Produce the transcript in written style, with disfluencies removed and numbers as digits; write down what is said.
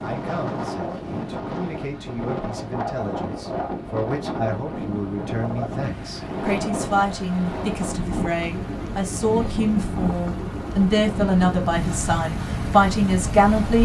I come, Silky, to communicate to you a piece of intelligence, for which I hope you will return me thanks. Kratos fighting in the thickest of the fray, I saw him fall, and there fell another by his side, fighting as gallantly